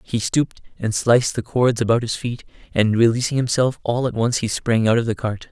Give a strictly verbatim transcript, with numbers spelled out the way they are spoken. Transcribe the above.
He stooped and sliced the cords about his feet, and releasing himself all at once he sprang out of the cart.